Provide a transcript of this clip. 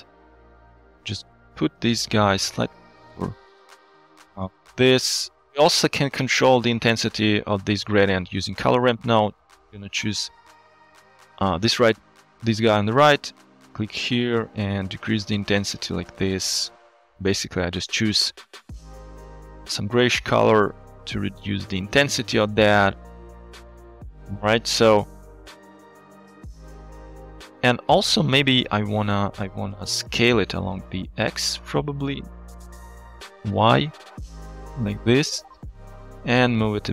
just put these guys slightly over this. We also can control the intensity of this gradient using color ramp node. I'm gonna choose this guy on the right, click here and decrease the intensity like this. Basically, I just choose some grayish color to reduce the intensity of that. Right, so, and also maybe I wanna scale it along the X, probably Y, like this, and move it